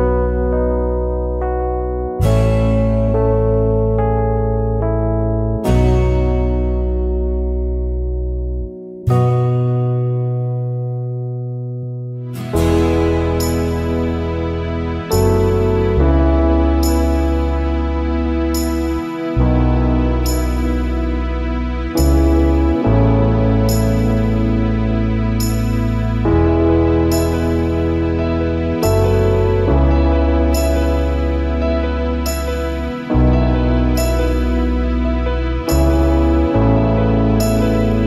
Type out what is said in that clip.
(no speech)